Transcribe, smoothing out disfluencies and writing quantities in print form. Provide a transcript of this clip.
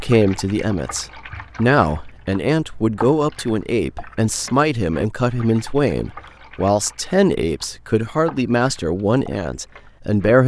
came to the emmets. Now, an ant would go up to an ape and smite him and cut him in twain, whilst 10 apes could hardly master one ant and bear